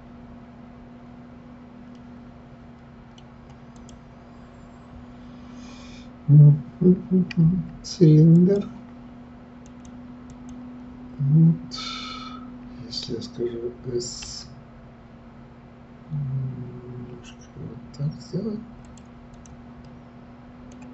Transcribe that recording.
Цилиндр. Вот. Если я скажу S, немножко вот так сделать.